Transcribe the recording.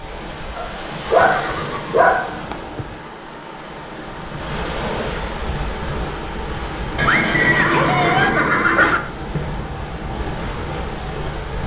(no speech)